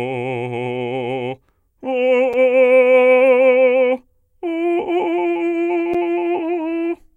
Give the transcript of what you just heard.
(no speech)